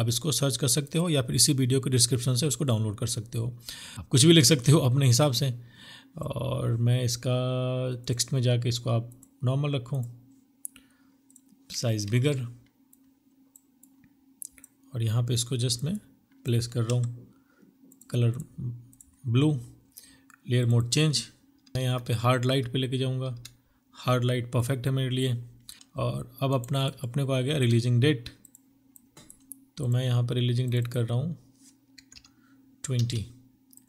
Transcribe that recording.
आप इसको सर्च कर सकते हो या फिर इसी वीडियो के डिस्क्रिप्शन से उसको डाउनलोड कर सकते हो। आप कुछ भी लिख सकते हो अपने हिसाब से, और मैं इसका टेक्स्ट में जाके इसको आप नॉर्मल रखूँ, साइज़ बिगर, और यहाँ पे इसको जस्ट मैं प्लेस कर रहा हूँ, colour blue, layer mode change, मैं यहाँ पे हार्ड लाइट पे लेके जाऊँगा, हार्ड लाइट परफेक्ट है मेरे लिए। और अब अपने को आ गया रिलीजिंग डेट, तो मैं यहाँ पर रिलीजिंग डेट कर रहा हूँ 20,